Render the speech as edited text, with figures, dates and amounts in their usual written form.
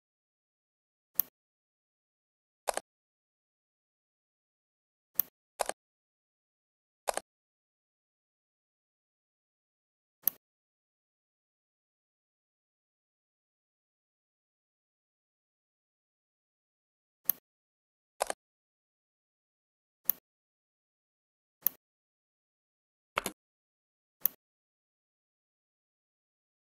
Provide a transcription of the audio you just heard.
(no speech)